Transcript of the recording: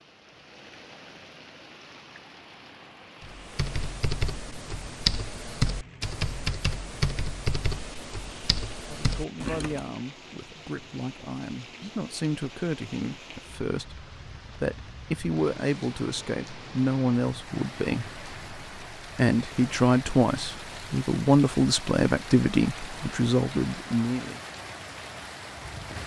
Caught by the arm with a grip like iron. It did not seem to occur to him at first that if he were able to escape, no one else would be. And he tried twice, with a wonderful display of activity which resulted in nearly